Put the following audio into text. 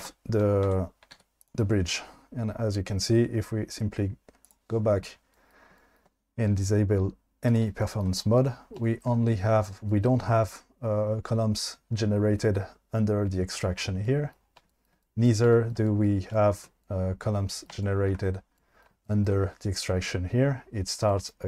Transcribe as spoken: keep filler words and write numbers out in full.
the, the bridge. And as you can see, if we simply go back and disable any performance mode, we only have, we don't have uh, columns generated under the extraction here. Neither do we have uh, columns generated under the extraction here. It starts